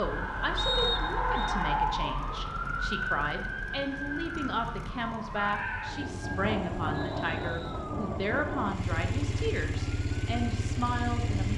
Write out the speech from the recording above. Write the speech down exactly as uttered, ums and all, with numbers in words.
I should be glad to make a change, she cried, and leaping off the camel's back, she sprang upon the tiger, who thereupon dried his tears and smiled in a